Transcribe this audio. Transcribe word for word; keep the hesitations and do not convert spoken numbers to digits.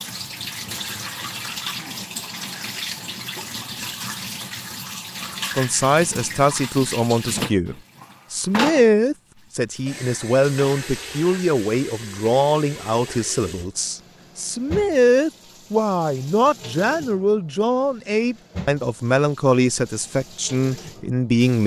Concise as Tacitus or Montesquieu. "Smith," said he in his well-known peculiar way of drawling out his syllables. "Smith? Why, not General John A." kind of melancholy satisfaction in being